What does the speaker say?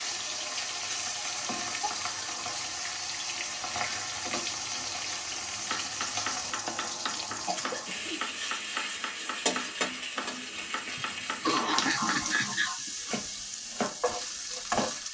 (no speech)